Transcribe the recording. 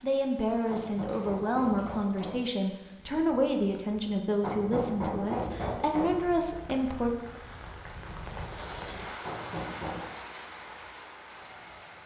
They embarrass and overwhelm our conversation, turn away the attention of those who listen to us, and render us important.